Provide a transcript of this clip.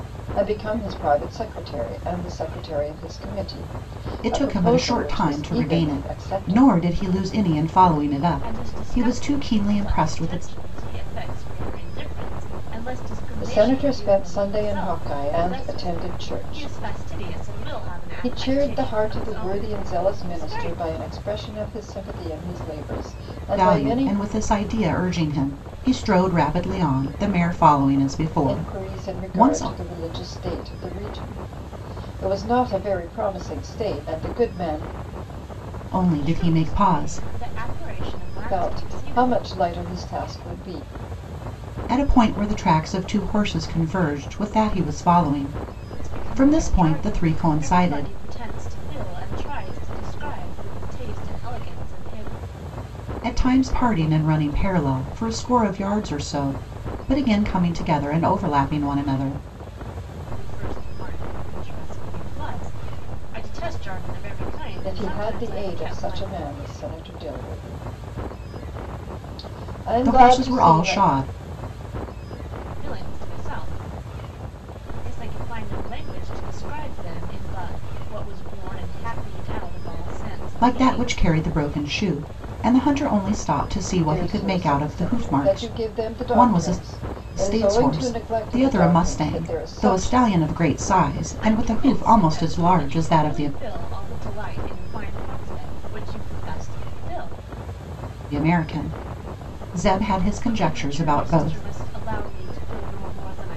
I become his private secretary and the secretary of his committee. It took him but a short time to regain it, nor did he lose any in following it up. He was too keenly impressed with it. The senator spent Sunday in Hawkeye and attended church. He cheered the heart of the worthy and zealous minister by an expression of his sympathy in his labors, and with this idea urging him, he strode rapidly on, the mare following as before. Inquiries in regard to the religious state of the region. It was not a very promising state, and the good man only did he make pause, felt how much lighter his task would be. At a point where the tracks of 2 horses converged with that he was following. From this point the 3 coincided. At times parting and running parallel for a score of yards or so, but again coming together and overlapping one another. If he had the aid of such a man as Senator Dilworthy. The horses were all shod. Like that which carried the broken shoe, and the hunter only stopped to see what he could make out of the hoof marks. One was a state's horse, the other a mustang, though a stallion of great size, and with a hoof almost as large as that of the American. Zeb had his conjectures about both.